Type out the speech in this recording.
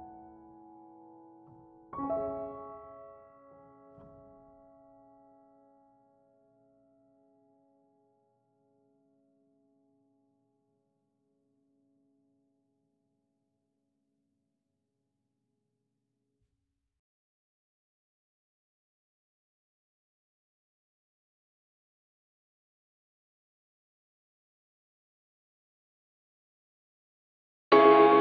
(no speech)